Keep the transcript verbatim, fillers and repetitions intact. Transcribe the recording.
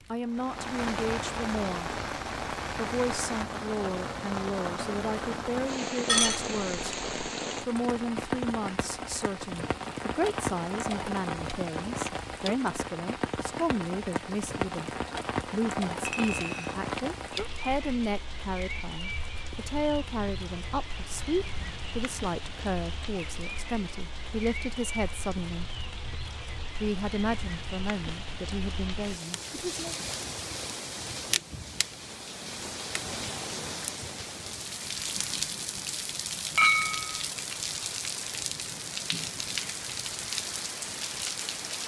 I am not to be engaged for more. Her voice sank lower and lower, so that I could barely hear the next words. For more than three months, certain. A great size and commanding appearance, very muscular, strongly though gracefully built. Movements easy and active, head and neck carried high, the tail carried with an upward sweep, with a slight curve towards the extremity. He lifted his head suddenly. We had imagined for a moment that he had been gazing. It was like